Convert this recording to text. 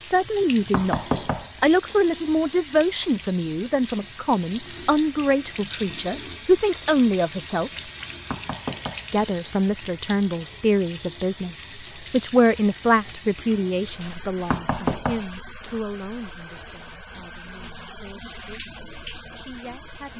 Certainly you do not. I look for a little more devotion from you than from a common, ungrateful creature who thinks only of herself. Gather from Mr. Turnbull's theories of business, which were in flat repudiation of the laws of him who alone understood how the man was, he yet had